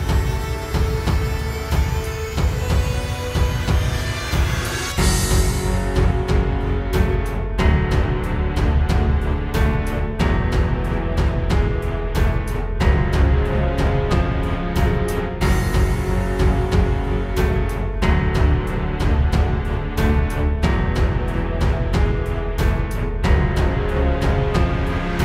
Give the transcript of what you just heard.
(no speech)